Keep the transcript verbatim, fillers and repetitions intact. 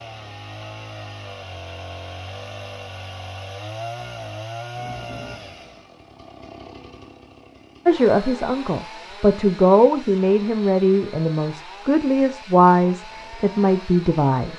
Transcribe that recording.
Pleasure of his uncle, but to go he made him ready in the most goodliest wise that might be devised.